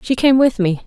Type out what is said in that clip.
She came with me.